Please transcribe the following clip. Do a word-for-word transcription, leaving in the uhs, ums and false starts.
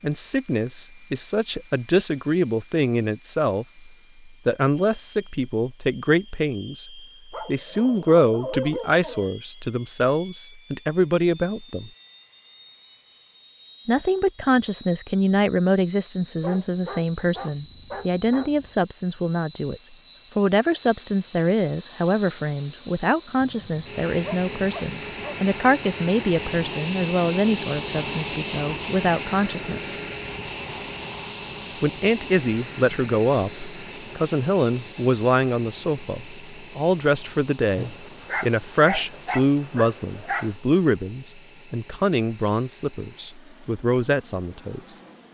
And sickness is such a disagreeable thing in itself, that unless sick people take great pains, they soon grow to be eyesores to themselves and everybody about them. Nothing but consciousness can unite remote existences into the same person. The identity of substance will not do it. For whatever substance there is, however framed, without consciousness there is no person, and a carcass may be a person, as well as any sort of substance be so, without consciousness. When Aunt Izzie let her go up, Cousin Helen was lying on the sofa, all dressed for the day, in a fresh blue muslin with blue ribbons and cunning bronze slippers with rosettes on the toes.